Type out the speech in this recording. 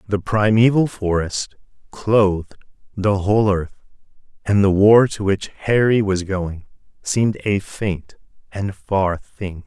the primeval forest clothed the whole earth, and the war to which Harry was going seemed a faint and far thing.